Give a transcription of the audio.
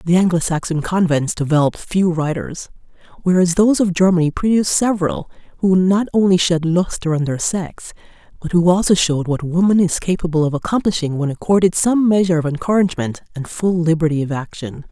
The Anglo-Saxon convents developed few writers, whereas those of Germany produced several who not only shed luster on their sex, but who also showed what woman is capable of accomplishing when accorded some measure of encouragement and full liberty of action.